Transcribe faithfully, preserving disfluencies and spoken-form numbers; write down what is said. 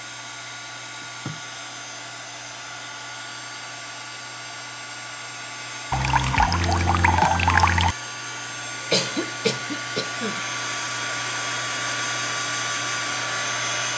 (no speech)